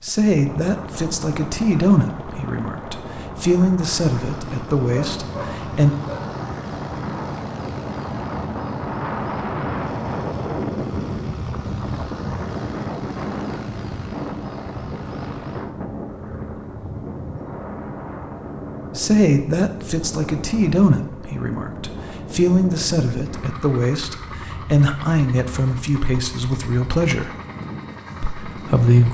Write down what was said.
"Say, that fits like a T, don't it?" he remarked, feeling the set of it at the waist, and eyeing it from a few paces with real pleasure. Of the